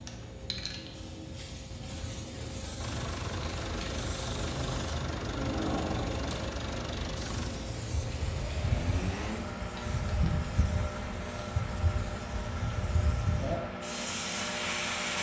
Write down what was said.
Yep.